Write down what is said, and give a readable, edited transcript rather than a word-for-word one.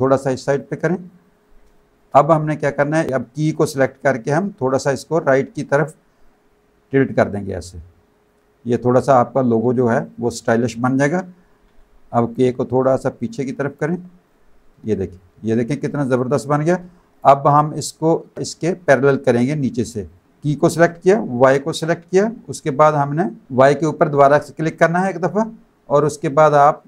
थोड़ा सा इस साइड पे करें। अब हमने क्या करना है, अब की को सिलेक्ट करके हम थोड़ा सा इसको राइट की तरफ टिल्ट कर देंगे ऐसे। ये थोड़ा सा आपका लोगो जो है वो स्टाइलिश बन जाएगा। अब के को थोड़ा सा पीछे की तरफ करें, ये देखें कितना ज़बरदस्त बन गया। अब हम इसको इसके पैरेलल करेंगे नीचे से। की को सिलेक्ट किया, वाई को सिलेक्ट किया, उसके बाद हमने वाई के ऊपर दोबारा क्लिक करना है एक दफ़ा, और उसके बाद आप